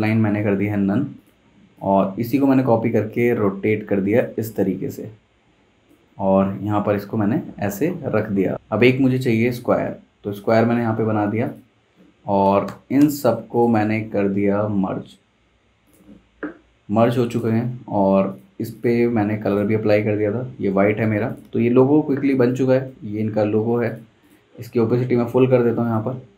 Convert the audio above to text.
Line मैंने कर दी है नन, और इसी को मैंने कॉपी करके रोटेट कर दिया इस तरीके से, और यहाँ पर इसको मैंने ऐसे रख दिया। अब एक मुझे चाहिए स्क्वायर, तो स्क्वायर मैंने यहाँ पे बना दिया और इन सब को मैंने कर दिया मर्ज हो चुके हैं। और इस पे मैंने कलर भी अप्लाई कर दिया था, ये वाइट है मेरा। तो ये लोगो क्विकली बन चुका है, ये इनका लोगो है। इसकी ओपेसिटी मैं फुल कर देता हूँ यहाँ पर,